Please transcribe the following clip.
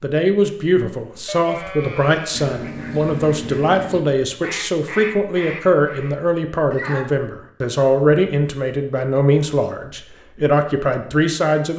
The day was beautiful, soft with a bright sun, one of those delightful days which so frequently occur in the early part of November. As already intimated, by no means large, it occupied 3 sides of